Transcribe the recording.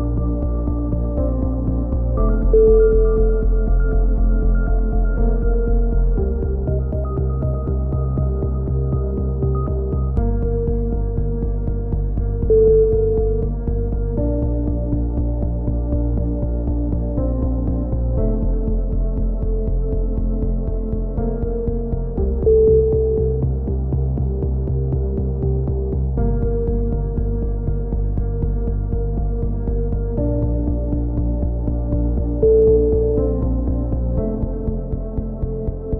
(no speech)